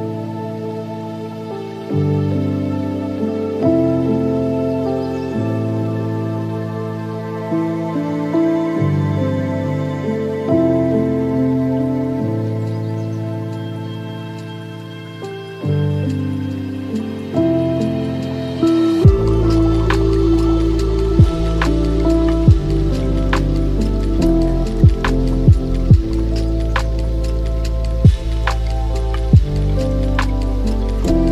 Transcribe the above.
(no speech)